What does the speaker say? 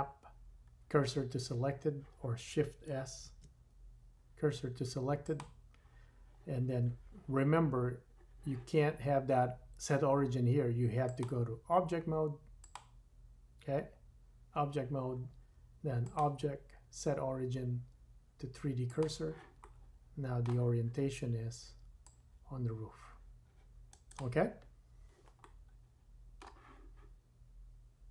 cursor to selected, or Shift S, cursor to selected. And then remember, you can't have that set origin here. You have to go to object mode, okay, object mode, then object, set origin to 3D cursor. Now the orientation is on the roof, okay.